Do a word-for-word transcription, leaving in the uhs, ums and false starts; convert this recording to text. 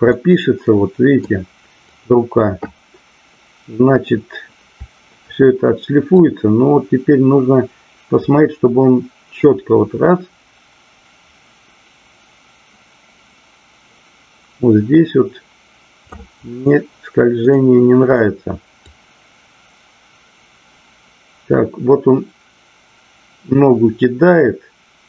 пропишется, вот видите, рука. Значит, все это отшлифуется. Но вот теперь нужно посмотреть, чтобы он четко вот раз. Вот здесь вот мне скольжение не нравится. Так, вот он ногу кидает.